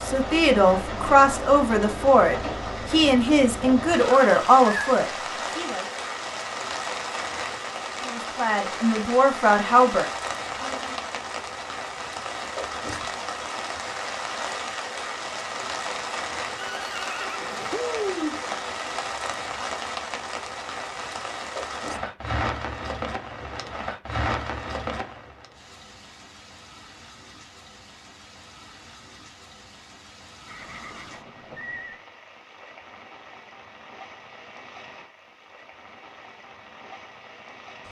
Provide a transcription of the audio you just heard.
So Theodulf crossed over the ford, he and his in good order all afoot. He was clad in the dwarf-rod hauberk.